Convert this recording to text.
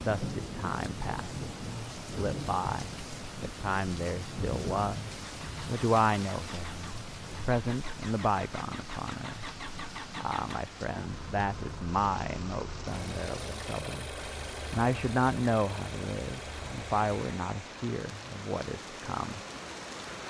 Thus did time passing slip by, but time there still was. What do I know of her? Present and the bygone upon her. Ah, my friends, that is my most unbearable trouble, and I should not know how to live if I were not a fear of what is to come.